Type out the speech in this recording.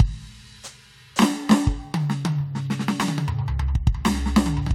(no speech)